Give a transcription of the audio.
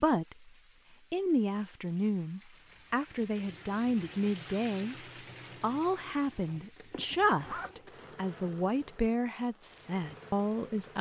But in the afternoon, after they had dined at midday, all happened just as the White Bear had said. All is